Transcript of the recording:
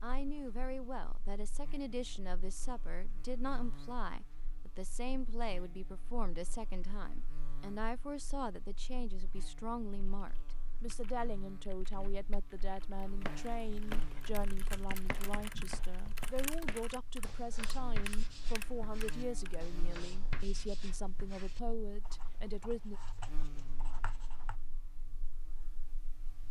I knew very well that a second edition of this supper did not imply that the same play would be performed a second time, and I foresaw that the changes would be strongly marked. Mr. Dellingham told how we had met the dead man in the train, journeying from London to Leicester. They were all brought up to the present time, from 400 years ago nearly. He had been something of a poet, and had written it.